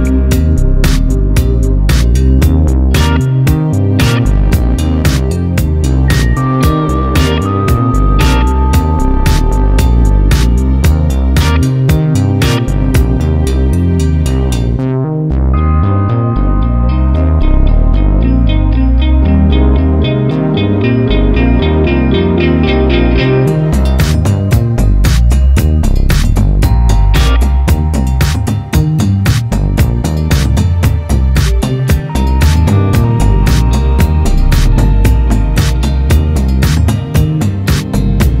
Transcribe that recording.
(no speech)